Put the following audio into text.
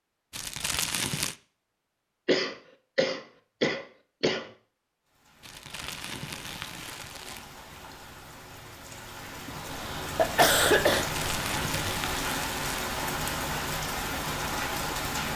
(no speech)